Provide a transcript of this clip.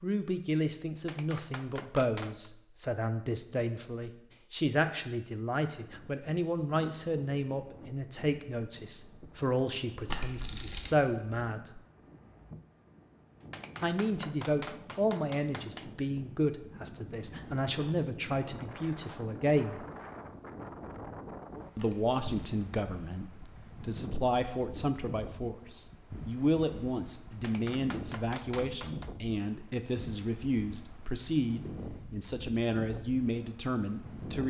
"Ruby Gillis thinks of nothing but bows," said Anne disdainfully. "She's actually delighted when anyone writes her name up in a take notice, for all she pretends to be so mad." "I mean to devote all my energies to being good after this, and I shall never try to be beautiful again." "The Washington government to supply Fort Sumter by force. You will at once demand its evacuation, and, if this is refused, proceed in such a manner as you may determine to